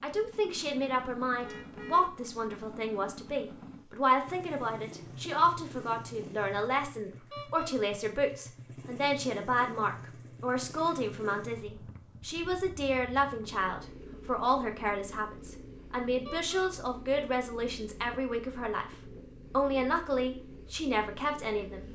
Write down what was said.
I don't think she had made up her mind what this wonderful thing was to be, but while thinking about it, she often forgot to learn a lesson, or to lace her boots, and then she had a bad mark, or a scolding from Aunt Izzie. She was a dear, loving child, for all her careless habits, and made bushels of good resolutions every week of her life, only unluckily she never kept any of them.